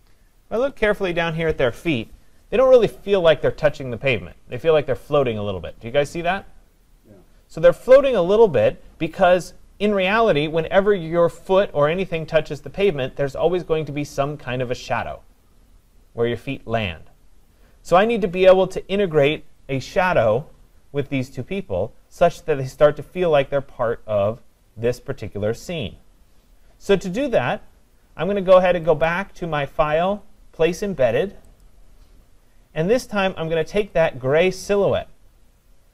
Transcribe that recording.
If I look carefully down here at their feet, they don't really feel like they're touching the pavement. They feel like they're floating a little bit. Do you guys see that? Yeah. So they're floating a little bit because in reality, whenever your foot or anything touches the pavement, there's always going to be some kind of a shadow where your feet land. So I need to be able to integrate a shadow with these two people such that they start to feel like they're part of this particular scene. So to do that, I'm going to go ahead and go back to my file, Place Embedded, and this time I'm going to take that gray silhouette